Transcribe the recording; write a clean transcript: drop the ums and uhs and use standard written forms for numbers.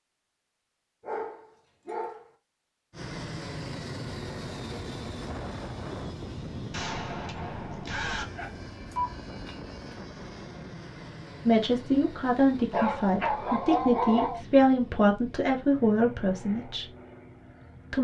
Majesty rather than dignified, and dignity is very important to every royal personage.